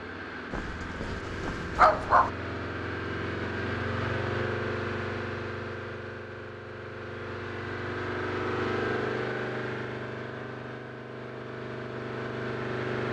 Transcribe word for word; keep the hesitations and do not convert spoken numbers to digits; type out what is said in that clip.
(no speech)